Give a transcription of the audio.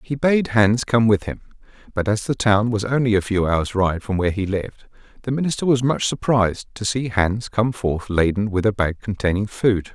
He bade Hans come with him, but as the town was only a few hours' ride from where he lived, the minister was much surprised to see Hans come forth laden with a bag containing food.